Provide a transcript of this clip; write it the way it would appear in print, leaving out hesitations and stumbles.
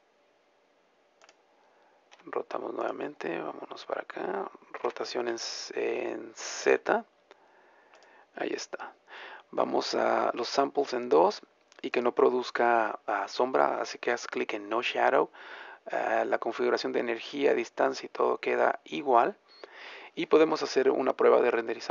Rotamos nuevamente, vámonos para acá, rotación en Z, ahí está. Vamos a los samples en 2 y que no produzca sombra, así que haz clic en No Shadow. La configuración de energía, distancia y todo queda igual. Y podemos hacer una prueba de renderizado.